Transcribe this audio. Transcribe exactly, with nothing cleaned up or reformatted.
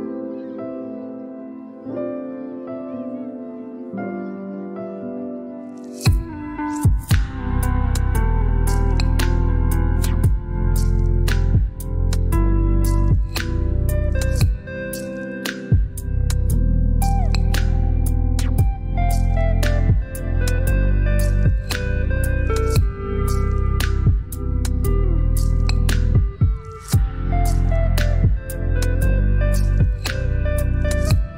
(no speech)